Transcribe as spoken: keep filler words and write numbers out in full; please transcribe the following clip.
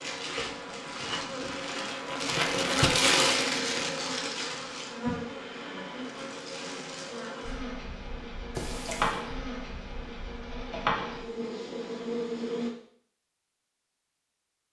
(no speech)